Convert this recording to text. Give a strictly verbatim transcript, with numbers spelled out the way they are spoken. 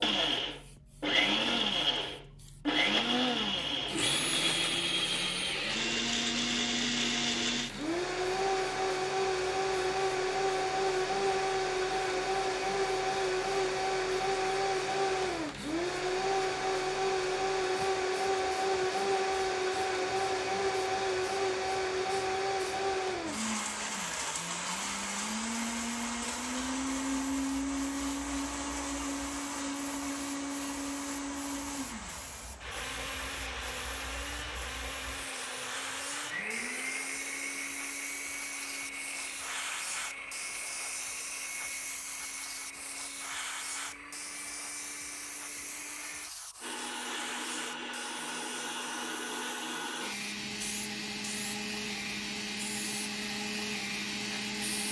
(no speech)